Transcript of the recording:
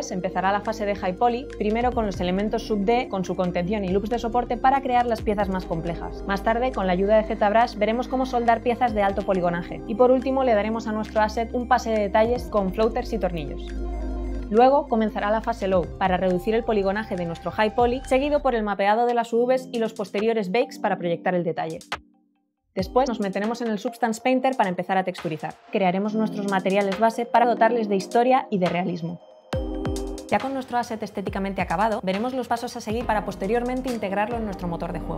empezará la fase de High Poly, primero con los elementos sub-D con su contención y loops de soporte para crear las piezas más complejas. Más tarde, con la ayuda de ZBrush, veremos cómo soldar piezas de alto poligonaje. Y por último, le daremos a nuestro asset un pase de detalles con floaters y tornillos. Luego comenzará la fase Low, para reducir el poligonaje de nuestro High Poly, seguido por el mapeado de las UVs y los posteriores bakes para proyectar el detalle. Después nos meteremos en el Substance Painter para empezar a texturizar. Crearemos nuestros materiales base para dotarles de historia y de realismo. Ya con nuestro asset estéticamente acabado, veremos los pasos a seguir para posteriormente integrarlo en nuestro motor de juego.